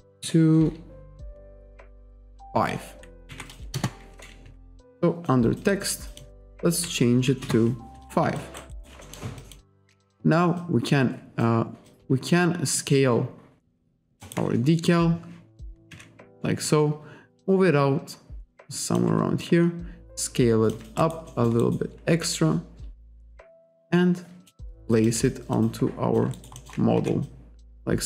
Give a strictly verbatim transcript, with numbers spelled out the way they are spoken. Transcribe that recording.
two, five. So under text, let's change it to five. Now we can uh, we can scale our decal like so, move it out somewhere around here, scale it up a little bit extra, and place it onto our model.